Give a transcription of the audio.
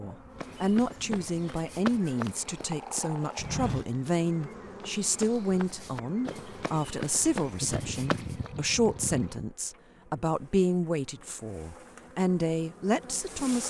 and not choosing by any means to take so much trouble in vain, she still went on, after a civil reception, a short sentence about being waited for, and a "let Sir Thomas